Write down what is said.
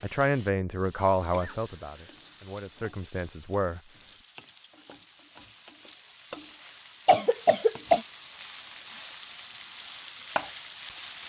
I try in vain to recall how I felt about it, and what its circumstances were.